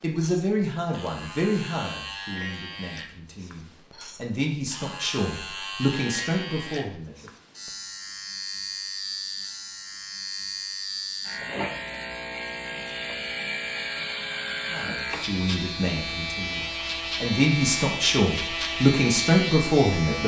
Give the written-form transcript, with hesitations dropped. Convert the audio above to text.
"It was a very hard one, very hard," the wounded man continued, and then he stopped short, looking straight before him at the